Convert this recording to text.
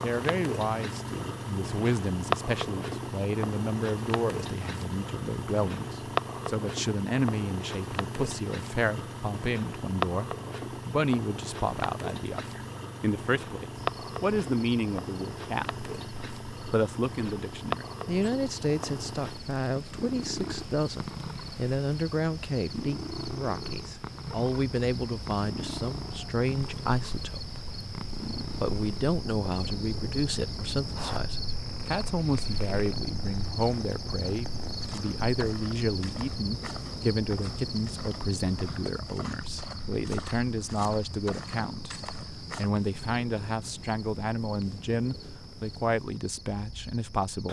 They are very wise too, and this wisdom is especially displayed in the number of doors they have in each of their dwellings, so that should an enemy in the shape of a pussy or a ferret pop in at one door, Bunny would just pop out at the other. In the first place, what is the meaning of the word cat? Let us look in the dictionary. The United States had stockpiled 26 dozen in an underground cave deep in the Rockies. All we've been able to find is some strange isotope, but we don't know how to reproduce it or synthesize it. Cats almost invariably bring home their prey to be either leisurely eaten, given to their kittens, or presented to their owners. They turn this knowledge to good account, and when they find a half-strangled animal in the gin, they quietly dispatch and, if possible,